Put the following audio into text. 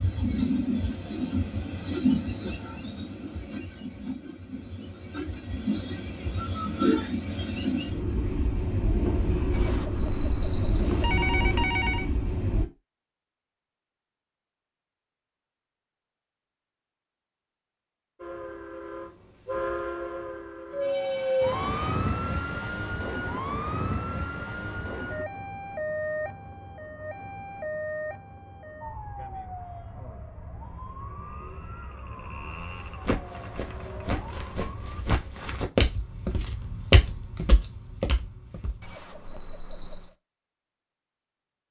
(no speech)